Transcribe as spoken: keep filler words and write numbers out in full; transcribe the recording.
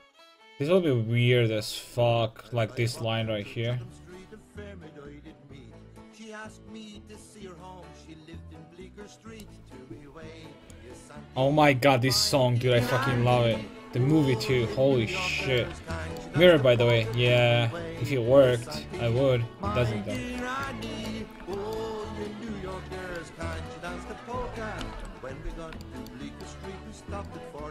This will be weird as fuck, like this line right here. Oh my god, this song, dude, I fucking love it. The movie too, holy shit. Mirror, by the way, yeah, if it worked, I would. It doesn't though.